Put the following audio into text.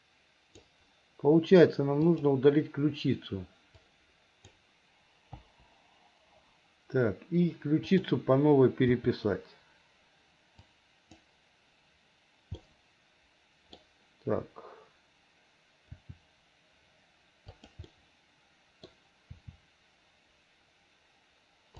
Получается, нам нужно удалить ключицу. Так, и ключицу по новой переписать. Так.